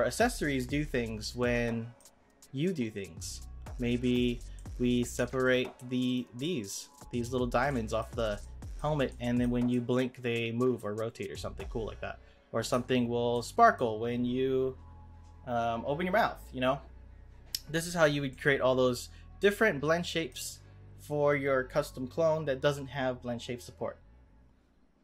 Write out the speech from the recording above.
Accessories do things when you do things. Maybe we separate these little diamonds off the helmet, and then when you blink they move or rotate or something cool like that. Or something will sparkle when you open your mouth, you know? This is how you would create all those different blend shapes for your custom clone that doesn't have blend shape support.